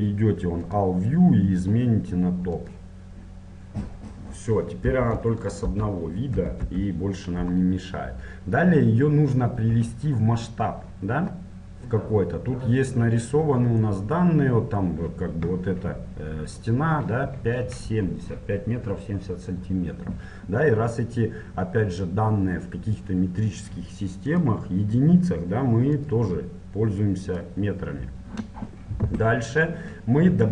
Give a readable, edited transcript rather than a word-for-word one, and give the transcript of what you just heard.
идете on All View и измените на топ. Все, теперь она только с одного вида и больше нам не мешает. Далее ее нужно привести в масштаб, да, в какой-то. Тут есть нарисованы у нас данные, вот там как бы вот эта стена, да, 5 метров 70 сантиметров. Да, и раз эти, опять же, данные в каких-то метрических системах, единицах, да, мы тоже пользуемся метрами. Дальше мы